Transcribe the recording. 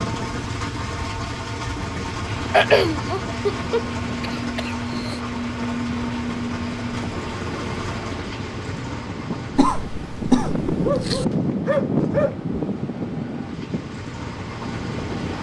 (no speech)